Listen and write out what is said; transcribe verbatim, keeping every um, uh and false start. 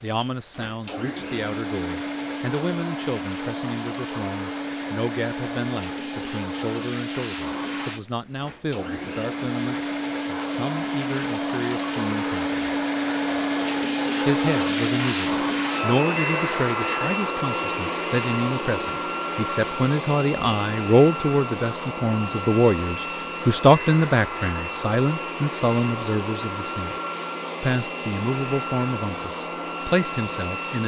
The ominous sounds reached the outer door, and the women and children pressing into the throng. No gap had been left between shoulder and shoulder that was not now filled with the dark lineaments of some eager and curious human countenance. His head was immovable, nor did he betray the slightest consciousness that any were present, except when his haughty eye rolled toward the dusky forms of the warriors, who stalked in the background, silent and sullen observers of the scene. Past the immovable form of Uncas, placed himself in